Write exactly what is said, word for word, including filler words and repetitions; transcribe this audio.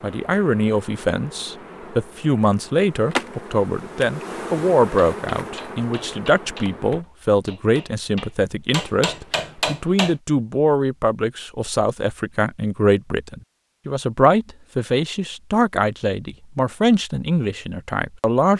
By the irony of events, a few months later, October the tenth, a war broke out, in which the Dutch people felt a great and sympathetic interest between the two Boer republics of South Africa and Great Britain. She was a bright, vivacious, dark-eyed lady, more French than English in her type. A large